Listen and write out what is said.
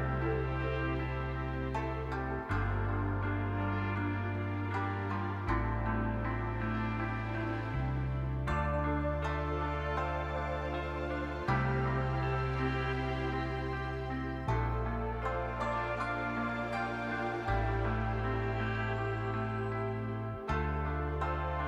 (no speech)